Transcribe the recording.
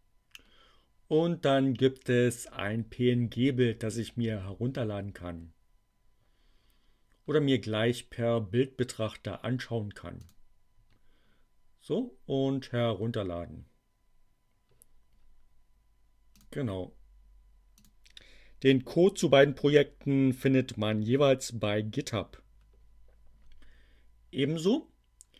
Und dann gibt es ein PNG-Bild, das ich mir herunterladen kann oder mir gleich per Bildbetrachter anschauen kann. So, und herunterladen. Genau. Den Code zu beiden Projekten findet man jeweils bei GitHub. Ebenso